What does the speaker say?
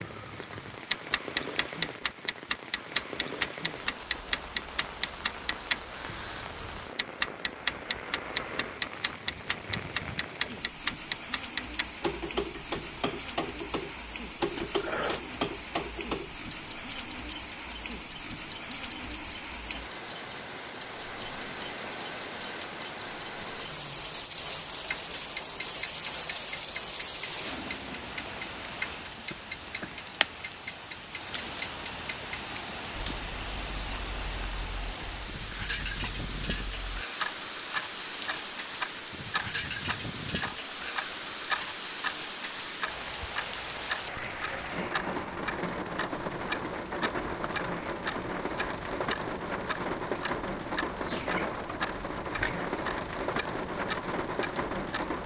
(no speech)